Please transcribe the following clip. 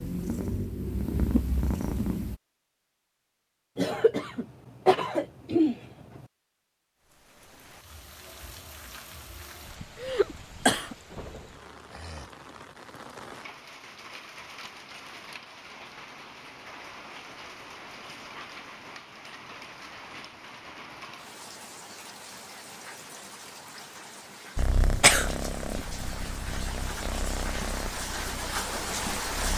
(no speech)